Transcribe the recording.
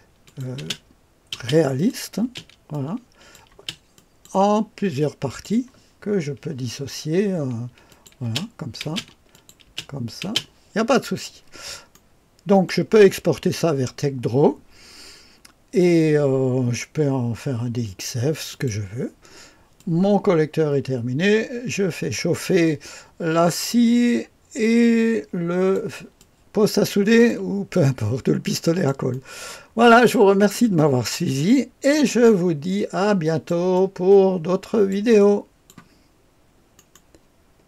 réaliste, hein, voilà, en plusieurs parties que je peux dissocier, voilà, comme ça, il n'y a pas de souci. Donc je peux exporter ça vers TechDraw, et je peux en faire un DXF, ce que je veux. Mon collecteur est terminé, je fais chauffer la scie et le poste à souder, ou peu importe, le pistolet à colle. Voilà, je vous remercie de m'avoir suivi, et je vous dis à bientôt pour d'autres vidéos.